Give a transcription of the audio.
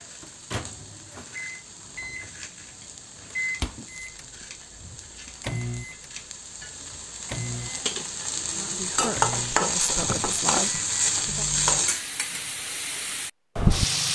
Hurt.